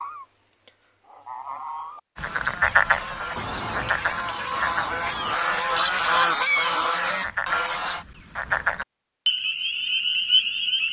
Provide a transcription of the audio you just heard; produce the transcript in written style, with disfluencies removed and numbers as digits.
(no speech)